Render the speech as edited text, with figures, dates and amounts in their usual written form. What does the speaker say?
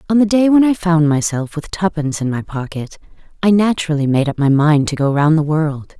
On the day when I found myself with 2pence in my pocket, I naturally made up my mind to go round the world.